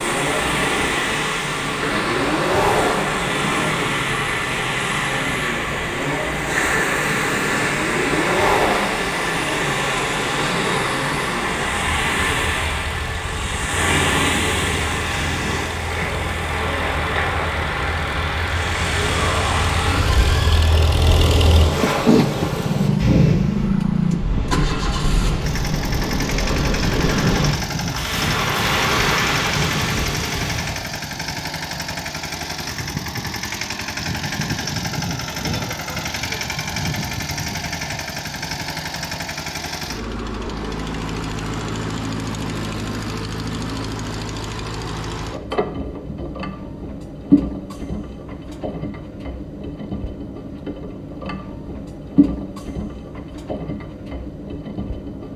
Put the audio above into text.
(no speech)